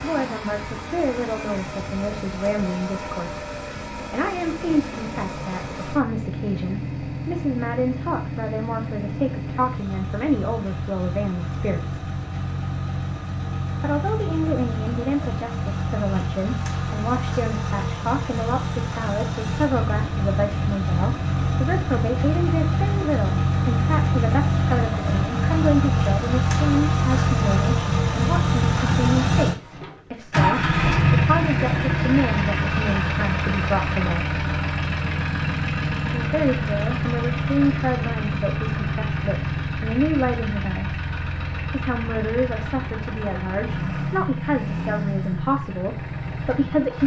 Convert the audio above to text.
However, Mark took very little notice of the nurse's rambling discourse, and I am pained to confess that, upon this occasion, Mrs. Madden talked rather more for the sake of talking than from any overflow of animal spirits. But although the Anglo Indian did ample justice to the luncheon, and washed down the spatchcock and the lobster salad with several glasses of iced Moselle, the reprobate ate and drank very little, and sat for the best part of the time crumbling his bread in a strange, absent manner, and watching his companion's face. If so, the cause of death would demand that the human crime should be brought to light. He was very pale, and there were strange hard lines about his compressed lips, and a new light in his eyes. This is how murderers are suffered to be at large, not because discovery is impossible, but because it can